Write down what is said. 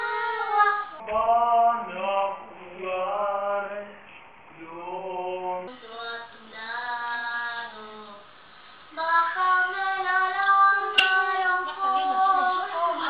(no speech)